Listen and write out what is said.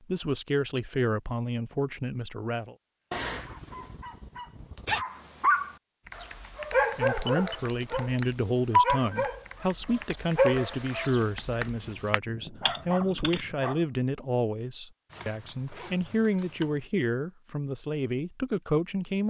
This was scarcely fair upon the unfortunate Mr. Rattle, and peremptorily commanded to hold his tongue. "How sweet the country is, to be sure," sighed Mrs. Rogers. "I almost wish I lived in it always." Jackson, "and hearing that you were here from the slavey, took a coach and came